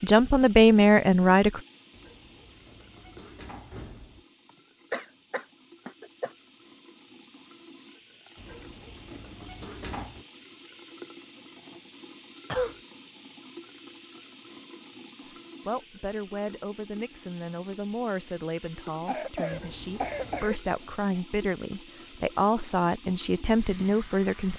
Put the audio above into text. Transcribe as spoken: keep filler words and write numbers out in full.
jump on the bay mare and ride across. Well, better wed over the Nixon than over the moor, said Labenthal, turning his sheet, burst out crying bitterly. They all saw it, and she attempted no further concealment.